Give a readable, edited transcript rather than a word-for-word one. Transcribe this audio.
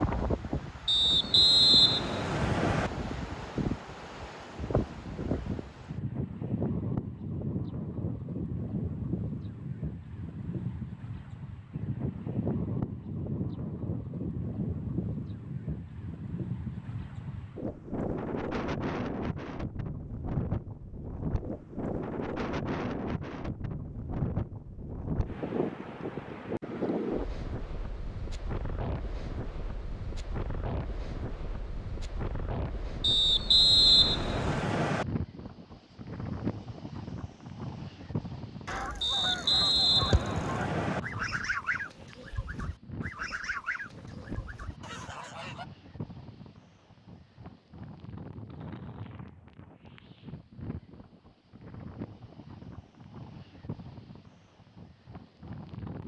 (no speech)